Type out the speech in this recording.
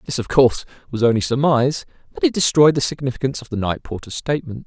This, of course, was only surmise, but it destroyed the significance of the Night Porter's statement.